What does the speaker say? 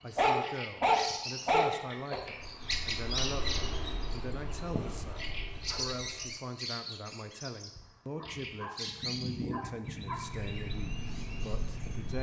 I see a girl, and at first I like her, and then I love her, and then I tell her so, or else she finds it out without my telling. Lord Giblet had come with the intention of staying a week, but the day